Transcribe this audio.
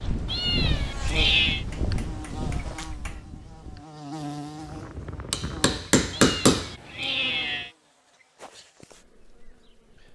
(no speech)